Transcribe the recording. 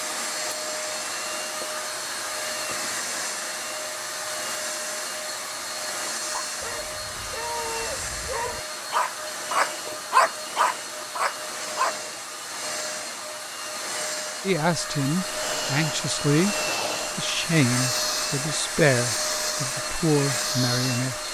He asked him anxiously the shame, the despair of the poor marionette.